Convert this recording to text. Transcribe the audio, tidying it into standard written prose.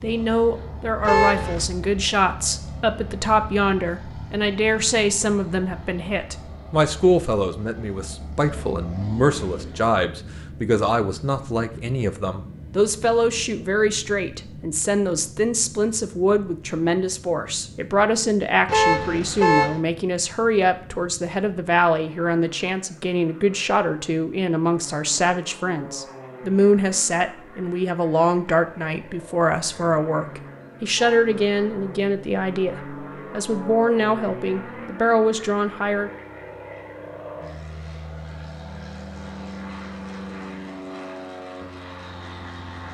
They know there are rifles and good shots up at the top yonder, and I dare say some of them have been hit. My schoolfellows met me with spiteful and merciless jibes, because I was not like any of them. Those fellows shoot very straight, and send those thin splints of wood with tremendous force. It brought us into action pretty soon, though, making us hurry up towards the head of the valley here on the chance of getting a good shot or two in amongst our savage friends. The moon has set, and we have a long dark night before us for our work. He shuddered again and again at the idea. As with Bourne now helping, the barrel was drawn higher.